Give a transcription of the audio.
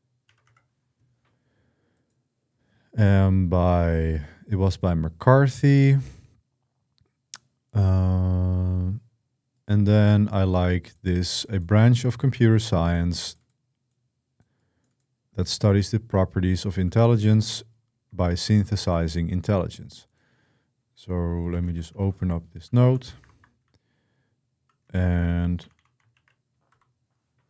It was by McCarthy. And then I like this, a branch of computer science that studies the properties of intelligence by synthesizing intelligence. So let me just open up this note. And